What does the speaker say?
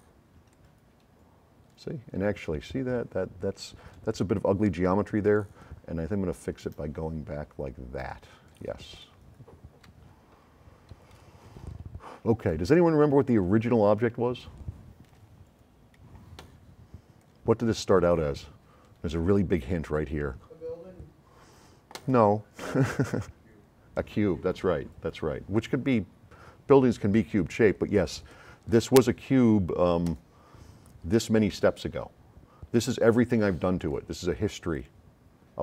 See, and actually, see that's a bit of ugly geometry there, and I think I'm going to fix it by going back like that. Yes. Okay, does anyone remember what the original object was? What did this start out as? There's a really big hint right here. A building? No. A cube, that's right, that's right. Which could be, buildings can be cube shaped, but yes, this was a cube this many steps ago. This is everything I've done to it. This is a history